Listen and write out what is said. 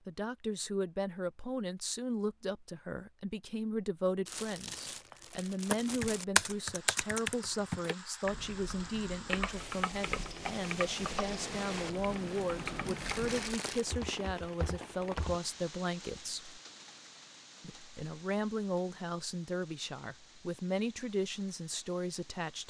The doctors who had been her opponents soon looked up to her and became her devoted friends, and the men who had been through such terrible sufferings thought she was indeed an angel from heaven, and as she passed down the long wards would furtively kiss her shadow as it fell across their blankets. In a rambling old house in Derbyshire, with many traditions and stories attached